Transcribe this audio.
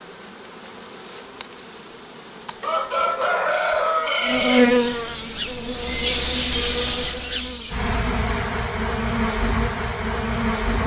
(no speech)